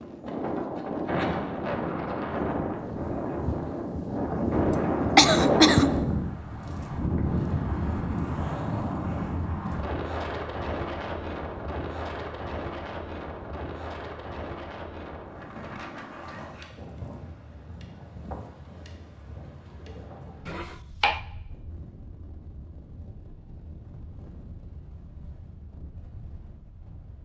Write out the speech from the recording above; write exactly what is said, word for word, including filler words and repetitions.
(no speech)